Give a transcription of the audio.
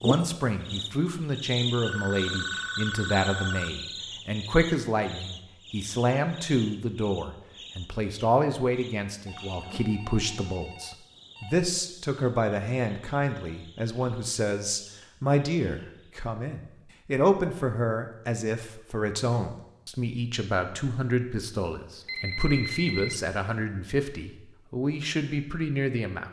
One spring he flew from the chamber of Milady into that of the maid, and quick as lightning he slammed to the door and placed all his weight against it while Kitty pushed the bolts. This took her by the hand kindly, as one who says, "My dear, come in." It opened for her as if for its own. Me each about 200 pistoles, and putting Phoebus at 150, we should be pretty near the amount.